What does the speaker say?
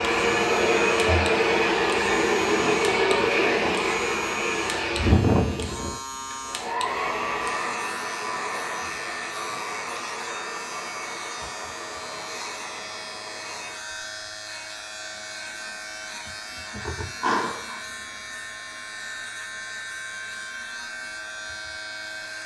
(no speech)